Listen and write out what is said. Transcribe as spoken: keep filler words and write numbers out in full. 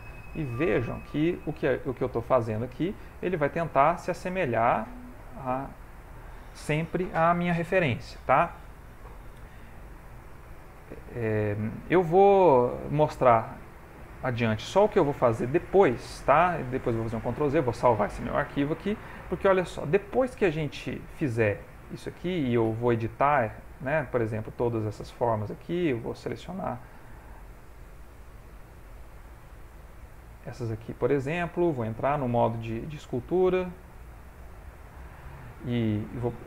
E vejam que o que, o que eu estou fazendo aqui, ele vai tentar se assemelhar a, sempre à minha referência, tá? É, eu vou mostrar adiante só o que eu vou fazer depois, tá? Depois eu vou fazer um control Z, vou salvar esse meu arquivo aqui, porque olha só, depois que a gente fizer isso aqui e eu vou editar, né, por exemplo, todas essas formas aqui, eu vou selecionar essas aqui, por exemplo, vou entrar no modo de, de escultura e vou